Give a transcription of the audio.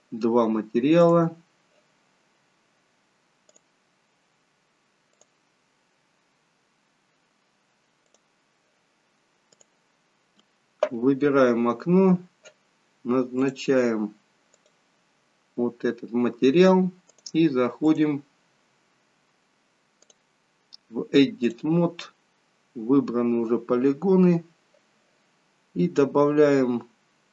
два материала. Выбираем окно, назначаем вот этот материал и заходим в Edit Mode, выбраны уже полигоны, и добавляем